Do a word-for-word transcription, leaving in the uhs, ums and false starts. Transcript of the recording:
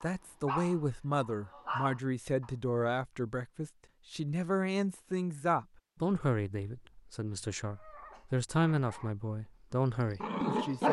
That's the way with Mother, Marjorie said to Dora after breakfast. She never ends things up. Don't hurry, David, said Mister Sharp. There's time enough, my boy. Don't hurry. She said.